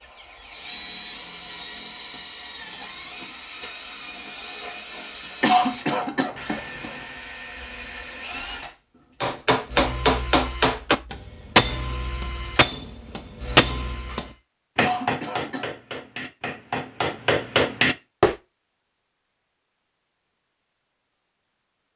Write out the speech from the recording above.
(no speech)